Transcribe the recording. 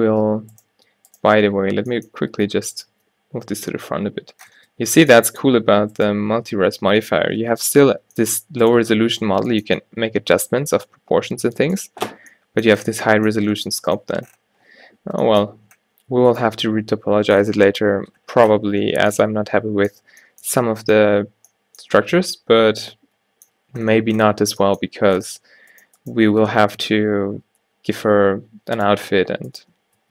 will, by the way, let me quickly just move this to the front a bit. You see, that's cool about the multi-res modifier. You have still this low resolution model. You can make adjustments of proportions and things, but you have this high resolution sculpt then. Oh well, we will have to retopologize it later, probably, as I'm not happy with some of the structures, but maybe not as well, because we will have to give her an outfit and